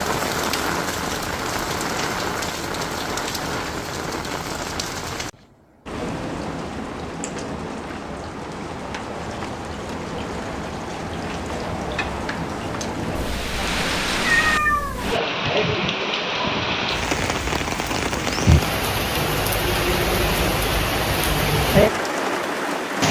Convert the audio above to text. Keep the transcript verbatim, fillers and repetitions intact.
Hey.